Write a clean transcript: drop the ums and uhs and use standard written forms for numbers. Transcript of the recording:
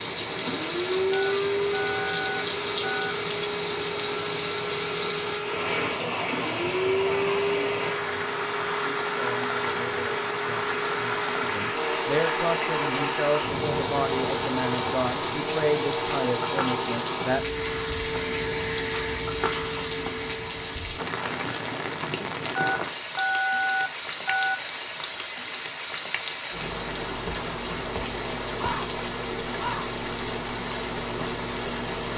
There prostrate in himself before the body of the man of God, he prayed with pious earnestness that